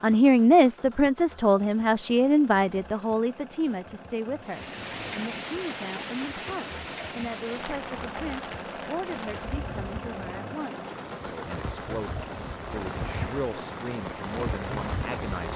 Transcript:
On hearing this, the princess told him how she had invited the holy Fatima to stay with her, and that she was now in the palace, and at the request of the prince, ordered her to be summoned to her at once. An explosion! There was a shrill scream from more than one agonized